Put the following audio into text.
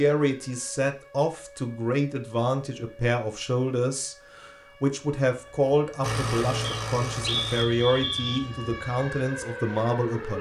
Chiarity set off to great advantage a pair of shoulders, which would have called up a blush of conscious inferiority into the countenance of the marble Apollo.